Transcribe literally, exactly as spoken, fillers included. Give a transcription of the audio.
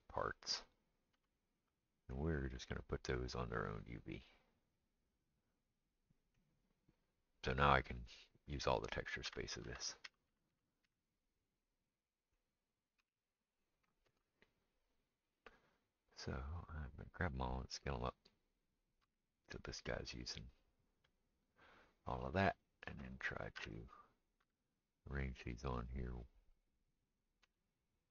parts. And we're just going to put those on their own U V. So now I can use all the texture space of this. So I'm going to grab them all and scale them up. So this guy's using all of that, and then try to arrange these on here